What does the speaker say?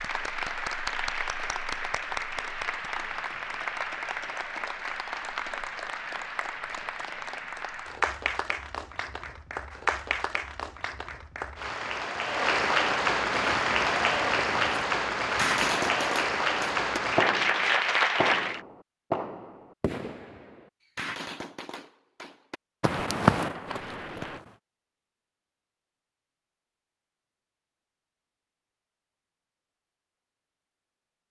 (no speech)